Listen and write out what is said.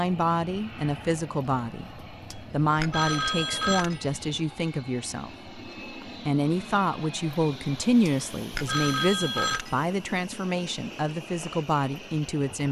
mind body and a physical body. The mind body takes form just as you think of yourself. And any thought which you hold continuously is made visible by the transformation of the physical body into its image.